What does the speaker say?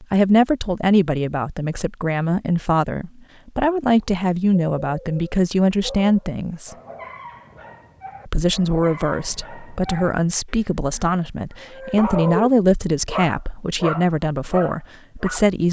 I have never told anybody about them except Grandma and Father, but I would like to have you know about them because you understand things." Positions were reversed, but to her unspeakable astonishment, Anthony not only lifted his cap, which he had never done before, but said easily,